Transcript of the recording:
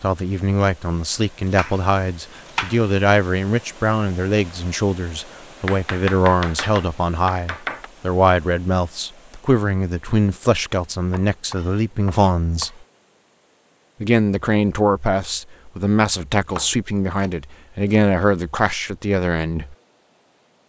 All the evening light on the sleek and dappled hides, the gilded ivory and rich brown in their legs and shoulders, the white of their arms held up on high, their wide red mouths, the quivering of the twin flesh scouts on the necks of the leaping fawns. Again the crane tore past, with a massive tackle sweeping behind it, and again I heard the crash at the other end.